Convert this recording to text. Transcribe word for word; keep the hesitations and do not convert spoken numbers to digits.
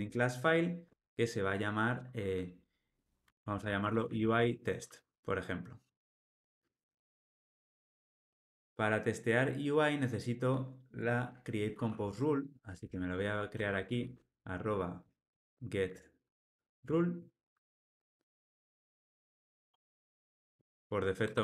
class file que se va a llamar, eh, vamos a llamarlo U I test, por ejemplo. Para testear U I necesito la create compose rule, así que me lo voy a crear aquí, arroba get rule. Por defecto